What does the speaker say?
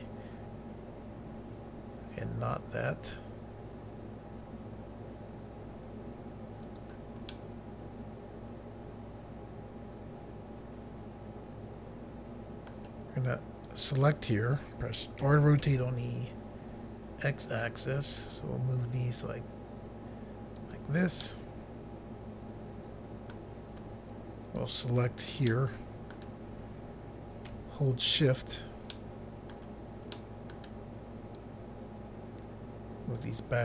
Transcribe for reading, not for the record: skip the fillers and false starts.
Okay, not that. I'm gonna select here, press R to rotate on the X-axis. So we'll move these like this. We'll select here, hold Shift, move these back.